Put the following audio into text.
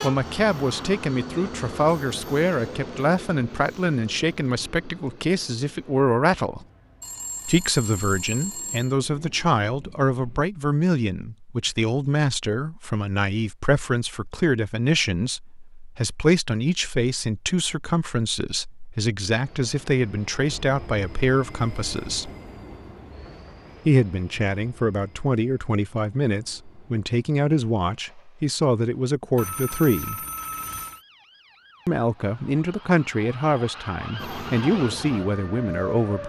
While my cab was taking me through Trafalgar Square, I kept laughing and prattling and shaking my spectacle case as if it were a rattle. Cheeks of the Virgin, and those of the Child, are of a bright vermilion, which the old master, from a naive preference for clear definitions, has placed on each face in 2 circumferences, as exact as if they had been traced out by a pair of compasses. He had been chatting for about 20 or 25 minutes, when taking out his watch, he saw that it was 2:45. From Elka into the country at harvest time, and you will see whether women are over